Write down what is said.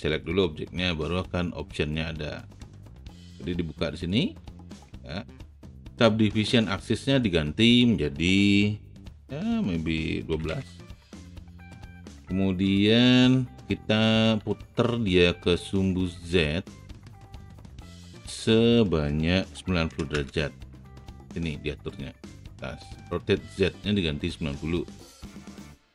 select dulu objeknya, baru akan optionnya ada. Jadi dibuka di sini ya. Subdivision aksisnya diganti menjadi ya maybe 12. Kemudian kita putar dia ke sumbu Z sebanyak 90 derajat. Ini diaturnya. Rotate Z nya diganti 90.